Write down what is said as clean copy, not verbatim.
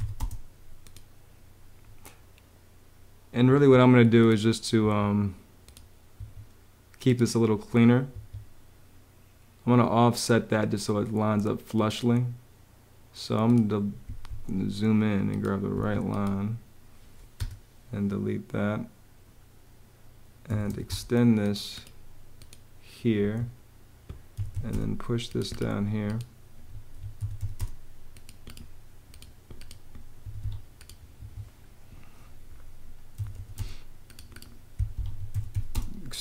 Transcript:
And really what I'm going to do is just to keep this a little cleaner. I'm going to offset that just so it lines up flushly. So I'm going to zoom in and grab the right line and delete that. And extend this here. And then push this down here.